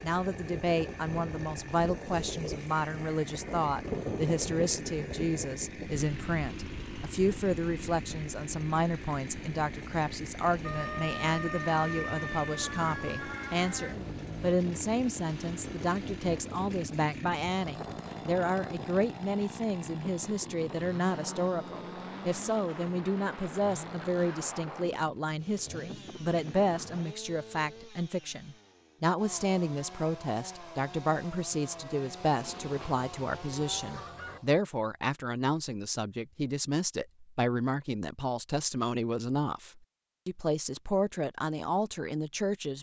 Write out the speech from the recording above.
now that the debate on one of the most vital questions of modern religious thought, the historicity of Jesus, is in print, a few further reflections on some minor points in Dr. Crapsey's argument may add to the value of the published copy. Answer: but in the same sentence the doctor takes all this back by adding, there are a great many things in his history that are not historical. If so, then we do not possess a very distinctly outlined history, but at best a mixture of fact and fiction. Notwithstanding this protest, Dr. Barton proceeds to do his best to reply to our position. Therefore, after announcing the subject, he dismissed it by remarking that Paul's testimony was enough. He placed his portrait on the altar in the churches